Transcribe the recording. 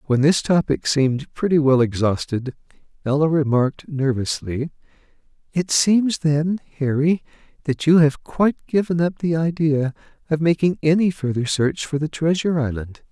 When this topic seemed pretty well exhausted, Ella remarked nervously, "It seems then, Harry, that you have quite given up the idea of making any further search for the treasure island."